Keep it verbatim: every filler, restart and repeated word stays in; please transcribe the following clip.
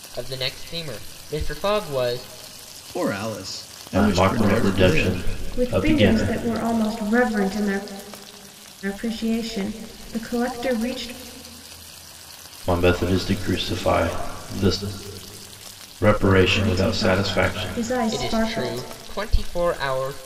of the next steamer. Mister Fogg was... Poor Alice. I wish for the redemption. With fingers that were almost reverent in their, their appreciation, the collector reached... My method is to crucify this reparation without satisfaction. His eyes sparkled. It is true. Twenty-four hours